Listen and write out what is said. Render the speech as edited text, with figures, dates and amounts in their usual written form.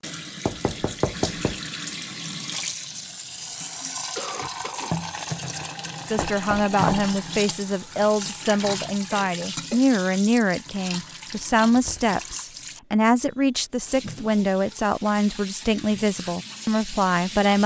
Sister hung about him with faces of ill-dissembled anxiety. Nearer and nearer it came, with soundless steps, and as it reached the 6th window its outlines were distinctly visible. No reply, but I